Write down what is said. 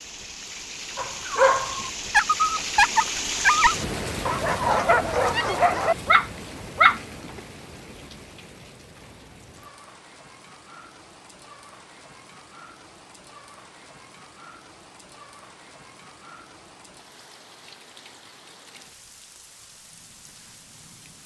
(no speech)